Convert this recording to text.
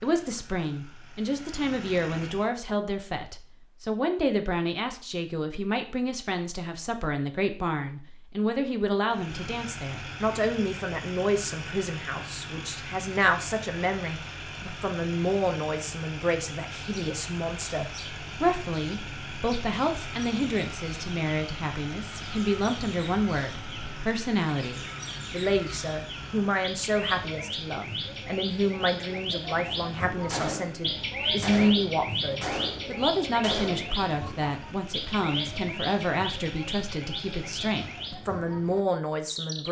It was the spring, and just the time of year when the dwarves held their fete. So one day the brownie asked Jago if he might bring his friends to have supper in the great barn, and whether he would allow them to dance there. Not only from that noisome prison house, which has now such a memory, but from the more noisome embrace of that hideous monster. Roughly, both the helps and the hindrances to married happiness can be lumped under one word: personality. The lady, sir, whom I am so happy as to love, and in whom my dreams of lifelong happiness are centered, is Mimi Watford. But love is not a finished product that, once it comes, can forever after be trusted to keep its strength. From the more noisome and